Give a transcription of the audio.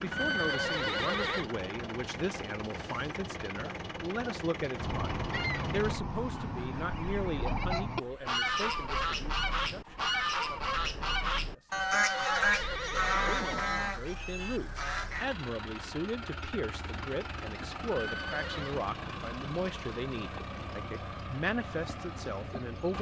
Before noticing the wonderful way in which this animal finds its dinner, let us look at its body. There is supposed to be not merely an unequal and mistaken distribution of very thin roots, admirably suited to pierce the grit and explore the cracks in the rock to find the moisture they need. It manifests itself in an